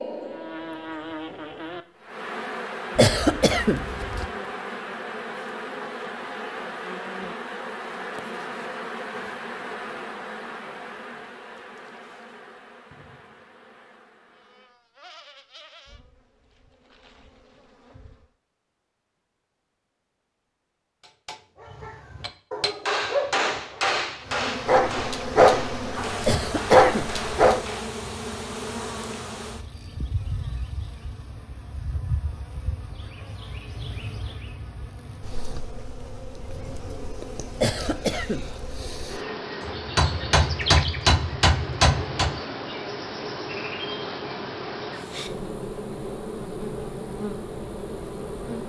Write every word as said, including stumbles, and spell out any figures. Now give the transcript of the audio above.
(no speech)